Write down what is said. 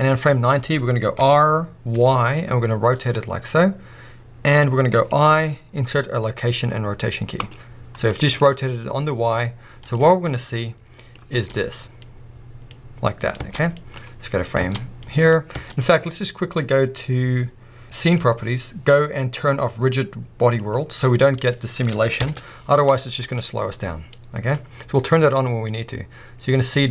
And in frame 90, we're going to go R, Y, and we're going to rotate it like so. And we're going to go I, insert a location and rotation key. So if just rotated it on the Y, so what we're going to see is this, like that, okay? Let's go to frame here. In fact, let's just quickly go to scene properties, go and turn off rigid body world so we don't get the simulation. Otherwise, it's just going to slow us down, okay? So we'll turn that on when we need to. So you're going to see